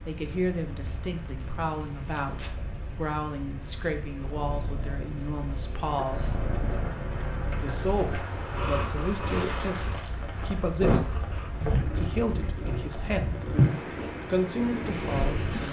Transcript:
They could hear them distinctly prowling about, growling and scraping the walls with their enormous paws. The soul that celestial essence he possessed. He held it in his hand, continued to howl